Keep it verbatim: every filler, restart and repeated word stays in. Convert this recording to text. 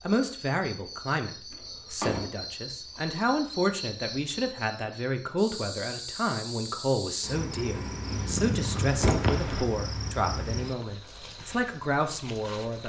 "A most variable climate," said the Duchess, "and how unfortunate that we should have had that very cold weather at a time when coal was so dear, so distressing for the poor, drop at any moment. It's like a grouse moor or the